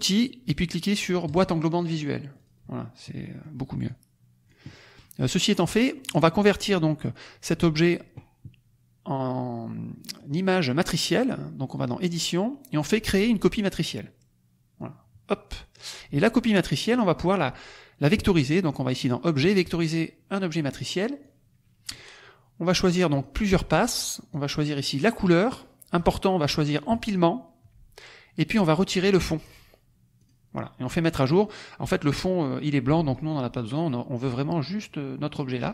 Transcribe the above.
petit, et puis cliquez sur boîte englobante visuelle. Voilà, c'est beaucoup mieux. Ceci étant fait, on va convertir donc cet objet en image matricielle. Donc on va dans édition et on fait créer une copie matricielle. Voilà. Hop. Et la copie matricielle, on va pouvoir la vectoriser. Donc on va ici dans objet, vectoriser un objet matriciel. On va choisir donc plusieurs passes. On va choisir ici la couleur. Important, on va choisir empilement. Et puis on va retirer le fond. Voilà, et on fait mettre à jour. En fait, le fond, il est blanc, donc nous, on n'en a pas besoin. On veut vraiment juste notre objet là.